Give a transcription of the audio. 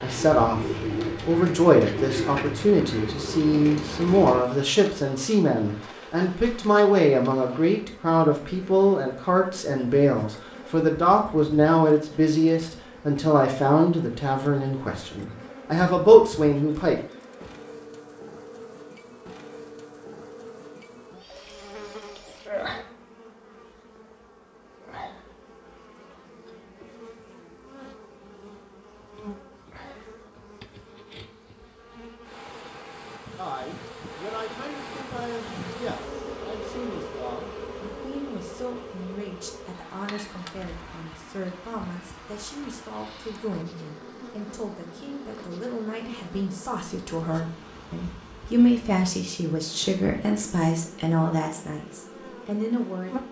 I set off, overjoyed at this opportunity to see some more of the ships and seamen, and picked my way among a great crowd of people and carts and bales, for the dock was now at its busiest, until I found the tavern in question. "I have a boatswain who pipes." When I kind of think I've seen this dog. The queen was so enraged at the honest conferred on Sir Thomas that she resolved to ruin him, and told the king that the little knight had been saucy to her. You may fancy she was sugar and spice and all that's nice, and in a word